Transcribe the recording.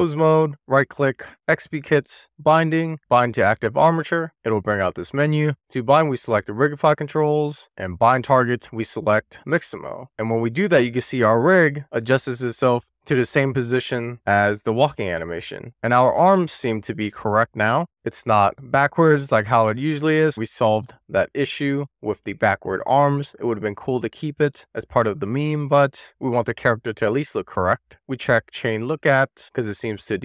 close mode, right click, XP kits, binding, bind to active armature. It'll bring out this menu. To bind, we select the Rigify controls, and bind targets, we select Mixamo. And when we do that, you can see our rig adjusts itself to the same position as the walking animation. And our arms seem to be correct now. It's not backwards like how it usually is. We solved that issue with the backward arms. It would have been cool to keep it as part of the meme, but we want the character to at least look correct. We check chain look at because it seems to